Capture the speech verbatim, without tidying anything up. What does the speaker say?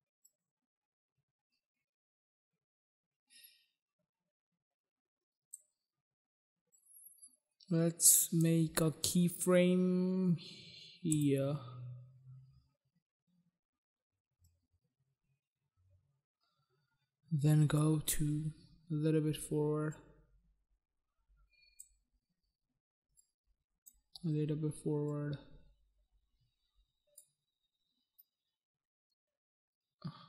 Let's make a keyframe here. Then go to a little bit forward. A little bit forward.